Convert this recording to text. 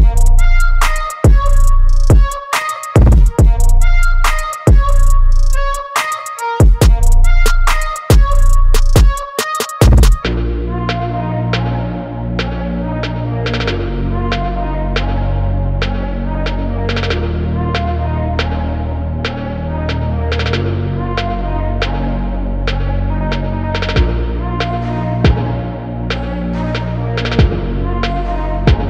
(no speech)